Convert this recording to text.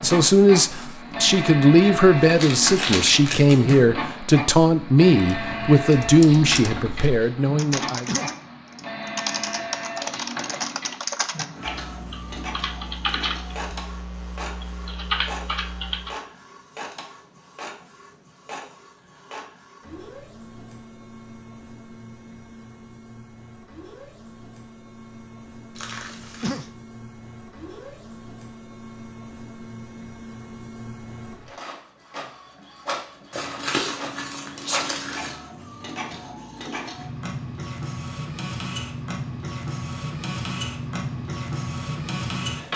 So as soon as she could leave her bed of sickness, she came here to taunt me with the doom she had prepared, knowing that